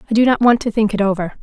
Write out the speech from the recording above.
I do not want to think it over.